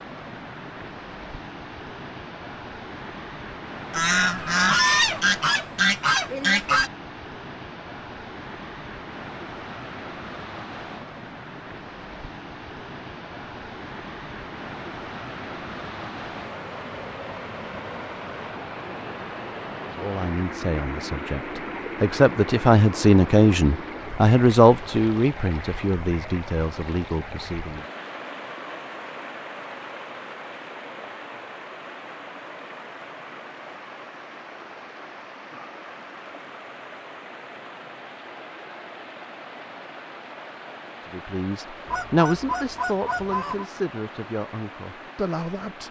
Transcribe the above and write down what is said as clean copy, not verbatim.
All I need say on the subject, except that if I had seen occasion, I had resolved to reprint a few of these details of legal proceedings. To be pleased. Now, isn't this thoughtful and considerate of your uncle? Allow that.